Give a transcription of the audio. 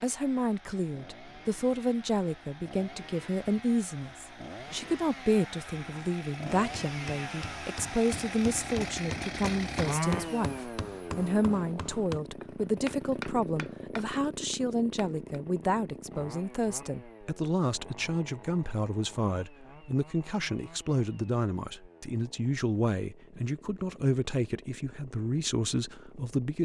As her mind cleared, the thought of Angelica began to give her uneasiness. She could not bear to think of leaving that young lady exposed to the misfortune of becoming Thurston's wife, and her mind toiled with the difficult problem of how to shield Angelica without exposing Thurston. At the last, a charge of gunpowder was fired, and the concussion exploded the dynamite in its usual way, and you could not overtake it if you had the resources of the biggest